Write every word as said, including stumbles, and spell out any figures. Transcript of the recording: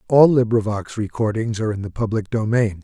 All LibriVox recordings are in the public domain.